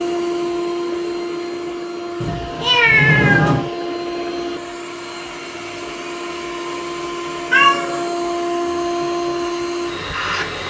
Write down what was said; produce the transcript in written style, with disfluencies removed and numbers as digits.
(no speech)